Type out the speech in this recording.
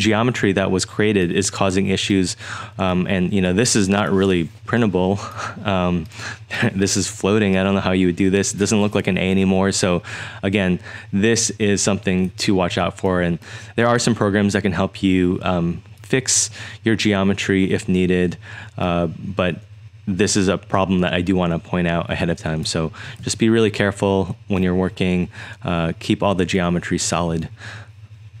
geometry that was created is causing issues, and this is not really printable. This is floating. I don't know how you would do this. It doesn't look like an A anymore. So again, this is something to watch out for, and there are some programs that can help you fix your geometry if needed, but this is a problem that I do want to point out ahead of time. So just be really careful when you're working. Keep all the geometry solid.